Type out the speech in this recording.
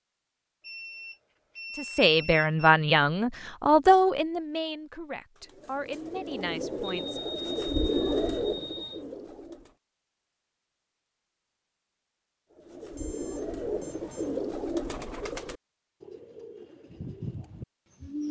To say, Baron von Young, although in the main correct, are in many nice points.